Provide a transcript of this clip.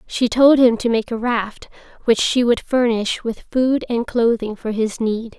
She told him to make a raft, which she would furnish with food and clothing for his need.